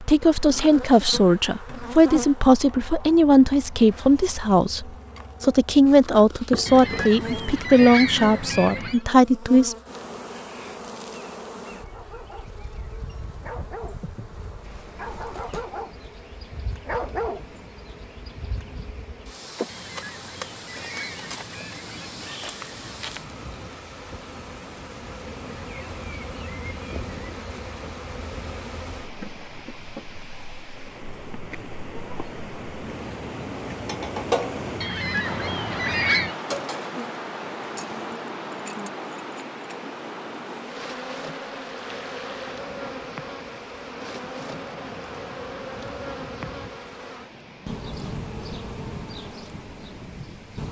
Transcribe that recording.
Take off those handcuffs, soldier, for it is impossible for anyone to escape from this house." So the king went out to the sword tree and picked a long sharp sword and tied it to his